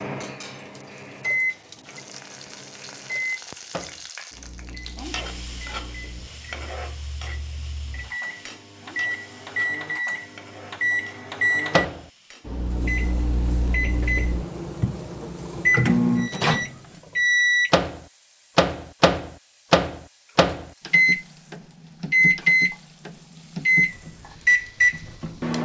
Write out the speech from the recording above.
(no speech)